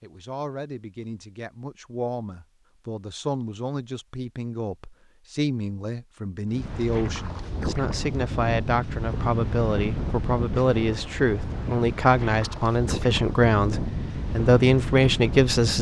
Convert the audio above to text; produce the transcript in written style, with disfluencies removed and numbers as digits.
It was already beginning to get much warmer, though the sun was only just peeping up, seemingly from beneath the ocean. Does not signify a doctrine of probability, for probability is truth, only cognized upon insufficient grounds, and though the information it gives us